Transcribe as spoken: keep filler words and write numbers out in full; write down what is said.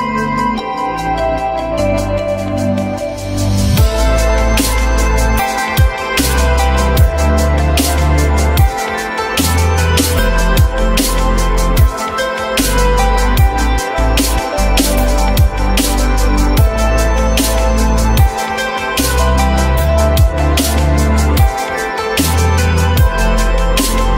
(no speech)